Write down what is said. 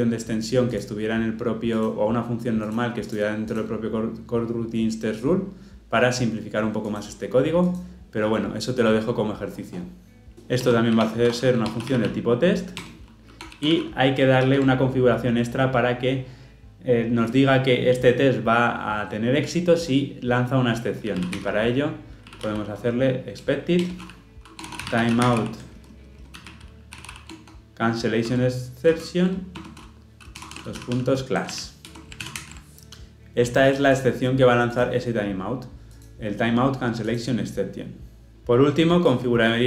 de extensión que estuviera en el propio, o a una función normal que estuviera dentro del propio coroutines test rule para simplificar un poco más este código, pero bueno, eso te lo dejo como ejercicio. Esto también va a ser una función del tipo test y hay que darle una configuración extra para que nos diga que este test va a tener éxito si lanza una excepción, y para ello podemos hacerle expected timeout cancellation exception class. Esta es la excepción que va a lanzar ese timeout, el timeout cancellation exception. Por último, configuraría